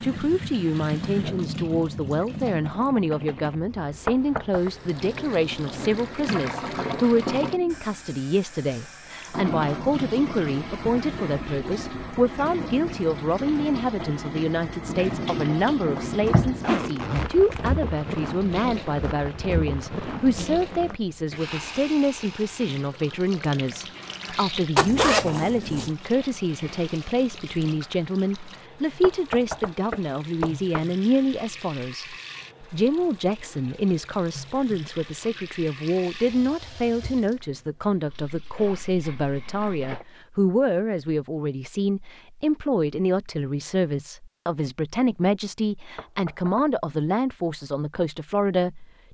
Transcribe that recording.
To prove to you my intentions towards the welfare and harmony of your government, I send enclosed the declaration of several prisoners who were taken in custody yesterday, and by a court of inquiry appointed for that purpose, were found guilty of robbing the inhabitants of the United States of a number of slaves and specie. 2 other batteries were manned by the Barratarians, who served their pieces with the steadiness and precision of veteran gunners. After the usual formalities and courtesies had taken place between these gentlemen, Lafitte addressed the governor of Louisiana nearly as follows. General Jackson, in his correspondence with the Secretary of War, did not fail to notice the conduct of the corsairs of Barrataria, who were, as we have already seen, employed in the artillery service of His Britannic Majesty and commander of the land forces on the coast of Florida,